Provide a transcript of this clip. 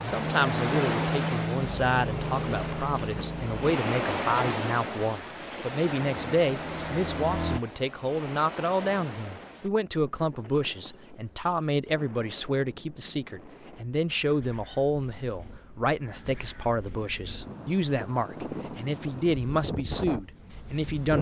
Sometimes the Lord will take you to one side and talk about providence and a way to make a body's mouth water. But maybe next day, Miss Watson would take hold and knock it all down again. We went to a clump of bushes, and Tom made everybody swear to keep the secret, and then showed them a hole in the hill, right in the thickest part of the bushes. Use that mark, and if he did he must be sued, and if he'd done